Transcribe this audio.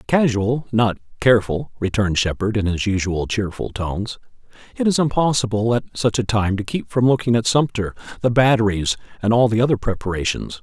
Casual, not careful, returned Shepard in his usual cheerful tones. It is impossible at such a time to keep from looking at Sumter, the batteries, and all the other preparations.